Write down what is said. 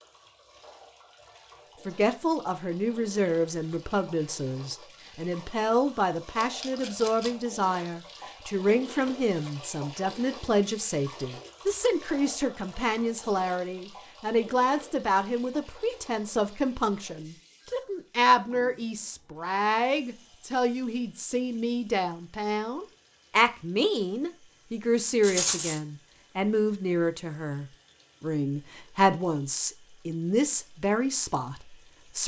Forgetful of her new reserves and repugnances, and impelled by the passionate absorbing desire to wring from him some definite pledge of safety. This increased her companion's hilarity, and he glanced about him with a pretence of compunction. "Didn't Abner E. Spragg tell you he'd seen me downtown?" "Act mean?" He grew serious again, and moved nearer to her. "Ring had once, in this very spot,